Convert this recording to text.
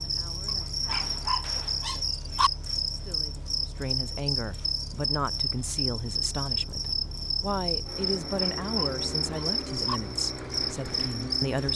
An hour and a half. Still able to restrain his anger, but not to conceal his astonishment. "Why, it is but an hour since I left His Eminence," said the king. The others